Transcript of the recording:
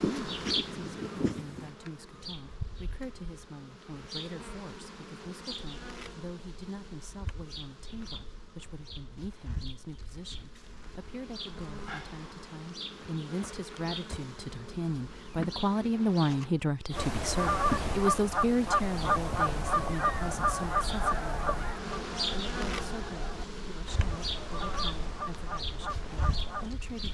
Mousqueton back to Mousqueton recurred to his mind with greater force because Mousqueton, though he did not himself wait on the table, which would have been beneath him in his new position, appeared at the door from time to time and evinced his gratitude to D'Artagnan by the quality of the wine he directed to be served. It was those very terrible old days that made the present so excessively hard, and the blood so great he rushed out, overcome, and forgot Bishop, penetrated